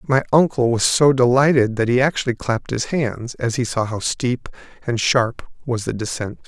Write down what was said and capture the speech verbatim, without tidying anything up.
My uncle was so delighted that he actually clapped his hands as he saw how steep and sharp was the descent.